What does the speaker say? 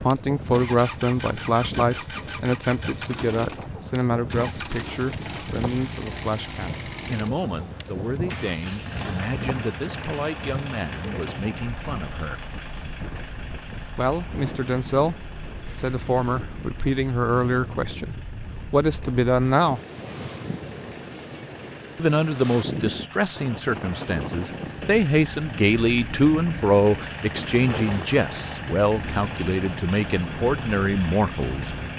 Ponting photographed them by flashlight and attempted to get a cinematographic picture by means of a flash cam. In a moment, the worthy dame imagined that this polite young man was making fun of her. "Well, Mr. Denzel," said the former, repeating her earlier question, "what is to be done now?" Even under the most distressing circumstances, they hastened gaily to and fro, exchanging jests well calculated to make an ordinary mortal's